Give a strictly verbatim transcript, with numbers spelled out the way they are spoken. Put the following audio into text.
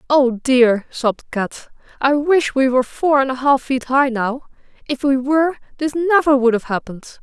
"Oh dear," sobbed Kat. "I wish we were four and a half feet high now. If we were, this never would have happened."